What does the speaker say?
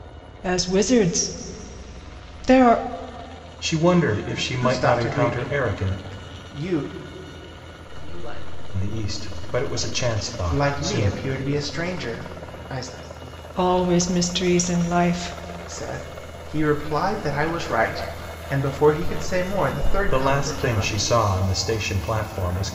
As wizards, there are... She wondered if she might not encounter Erican in the east, but it was a chance thought. Like me, appear to be a stranger, I said. Always mysteries in life, he said. He replied that I was right, and before he could say more, the last thing she saw on the station platform was